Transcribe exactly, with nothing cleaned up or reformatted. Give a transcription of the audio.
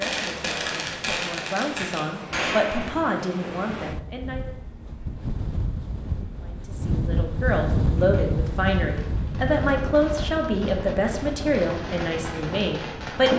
to put more flounces on, but Papa didn't want them, and neither like to see a little girl loaded with finery, and that my clothes shall be of the best material and nicely made, but